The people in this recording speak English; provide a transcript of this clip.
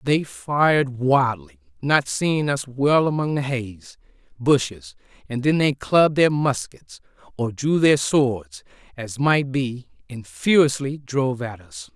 They fired wildly, not seeing us well among the bushes, and then they clubbed their muskets or drew their swords, as might be, and furiously drove at us.